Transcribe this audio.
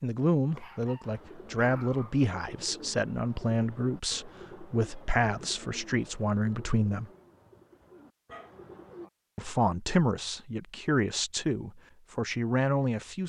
In the gloom, they looked like drab little beehives set in unplanned groups, with paths for streets wandering between them. Fawn, timorous, yet curious too, for she ran only a few